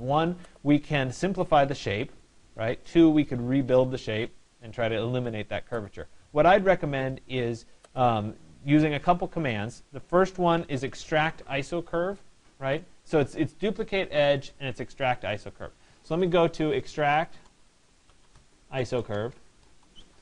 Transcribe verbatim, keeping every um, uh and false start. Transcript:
One, we can simplify the shape, right? Two, we could rebuild the shape and try to eliminate that curvature. What I'd recommend is um, using a couple commands. The first one is extract isocurve, right? So it's, it's duplicate edge and it's extract isocurve. So let me go to extract isocurve.